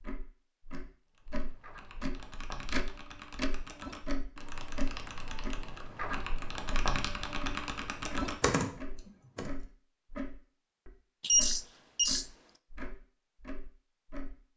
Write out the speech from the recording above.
(no speech)